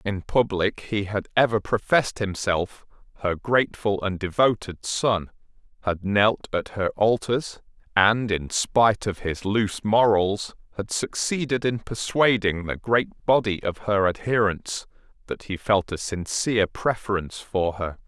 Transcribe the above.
In public he had ever professed himself her grateful and devoted son, had knelt at her altars, and, in spite of his loose morals, had succeeded in persuading the great body of her adherents that he felt a sincere preference for her.